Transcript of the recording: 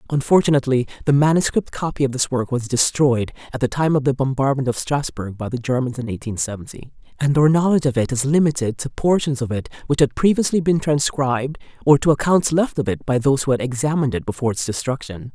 Unfortunately, the manuscript copy of this work was destroyed at the time of the bombardment of Strasbourg by the Germans in 1870, and our knowledge of it is limited to portions of it which had previously been transcribed or to accounts left of it by those who had examined it before its destruction.